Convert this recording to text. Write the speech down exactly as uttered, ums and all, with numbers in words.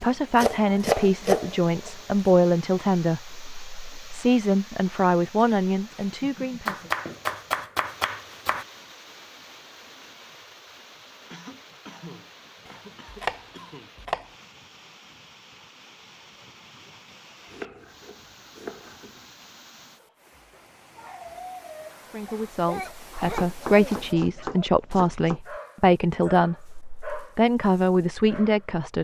Cut a fat hen into pieces at the joints and boil until tender. Season and fry with one onion and two green peppers. Sprinkle with salt, pepper, grated cheese and chopped parsley. Bake until done. Then cover with a sweetened egg custard.